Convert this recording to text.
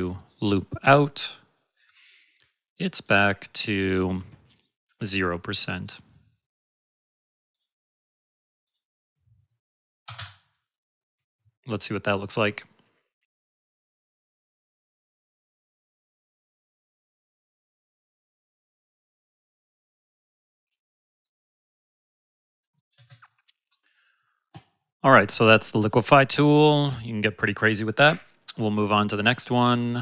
loop out, it's back to 0%. Let's see what that looks like. All right, so that's the Liquify tool. You can get pretty crazy with that. We'll move on to the next one.